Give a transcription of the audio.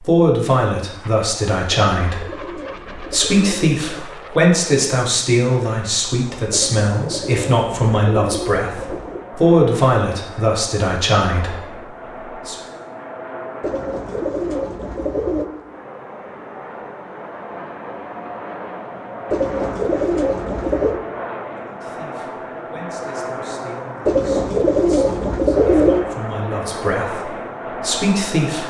Forward violet, thus did I chide. Sweet thief, whence didst thou steal thy sweet that smells, if not from my love's breath? Forward violet, thus did I chide. Sweet thief,